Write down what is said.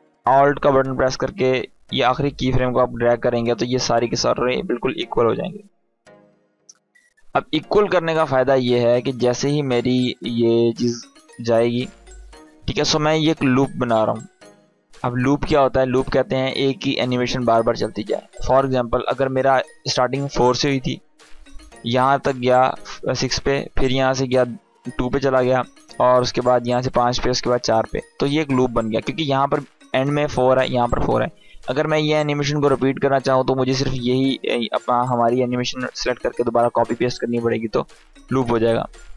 Alt का button press करके ये आखिरी की फ्रेम को आप ड्रैग करेंगे तो ये सारी के सारे बिल्कुल इक्वल हो जाएंगे। अब इक्वल करने का फ़ायदा ये है कि जैसे ही मेरी ये चीज़ जाएगी, ठीक है, सो मैं ये एक लूप बना रहा हूँ। अब लूप क्या होता है? लूप कहते हैं एक ही एनिमेशन बार बार चलती जाए। फॉर एग्जांपल अगर मेरा स्टार्टिंग 4 से हुई थी, यहाँ तक गया 6 पे, फिर यहाँ से गया 2 पे चला गया और उसके बाद यहाँ से 5 पे, उसके बाद 4 पे, तो ये एक लूप बन गया क्योंकि यहाँ पर एंड में 4 है, यहाँ पर 4 है। अगर मैं ये एनिमेशन को रिपीट करना चाहूँ तो मुझे सिर्फ यही अपना हमारी एनिमेशन सेलेक्ट करके दोबारा कॉपी पेस्ट करनी पड़ेगी तो लूप हो जाएगा।